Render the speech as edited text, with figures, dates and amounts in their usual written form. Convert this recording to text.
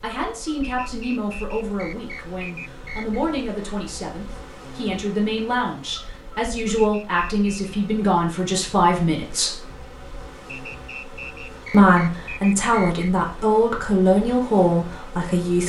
I hadn't seen Captain Nemo for over a week when, on the morning of the 27th, he entered the main lounge, as usual, acting as if he'd been gone for just 5 minutes. Man entowered in that old colonial hall like a youth